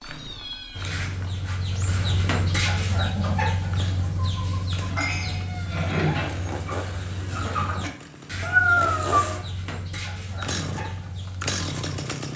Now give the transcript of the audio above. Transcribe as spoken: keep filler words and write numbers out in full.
(no speech)